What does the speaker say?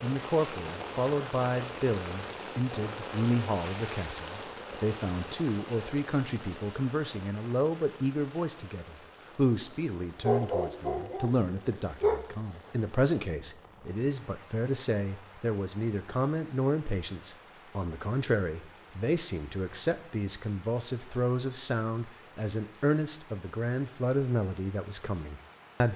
When the corporal, followed by Billy, entered the gloomy hall of the castle, they found 2 or 3 country people conversing in a low but eager voice together, who speedily turned towards them to learn if the doctor had come. In the present case, it is but fair to say, there was neither comment nor impatience. On the contrary, they seemed to accept these convulsive throes of sound as an earnest of the grand flood of melody that was coming.